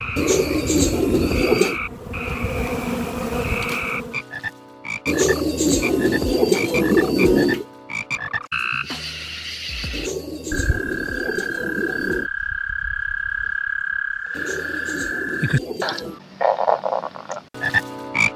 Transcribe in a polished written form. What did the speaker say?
(no speech)